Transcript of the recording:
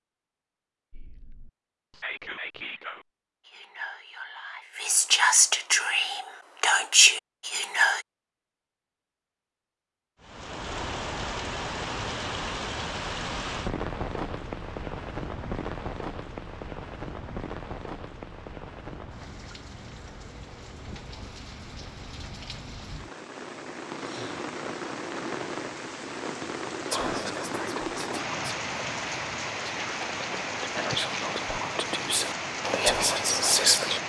You know your life is just a dream, don't you? You know. And I shall not want to do so until I insist.